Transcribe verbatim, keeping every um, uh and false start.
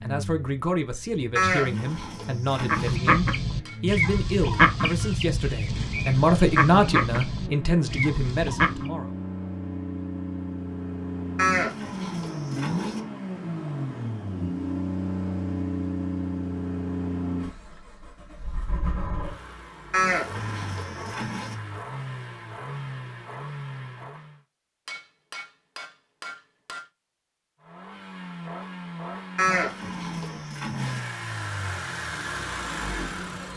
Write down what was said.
And as for Grigory Vasilyevich hearing him and not admitting him, he has been ill ever since yesterday, and Marfa Ignatyevna intends to give him medicine tomorrow.